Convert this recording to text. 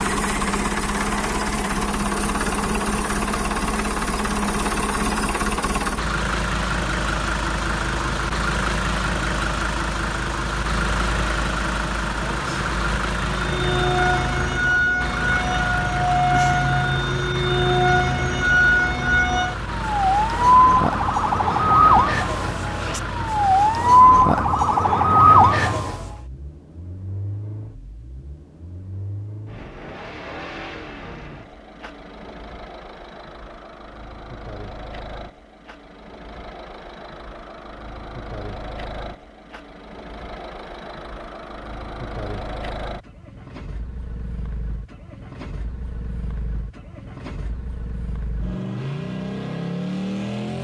(no speech)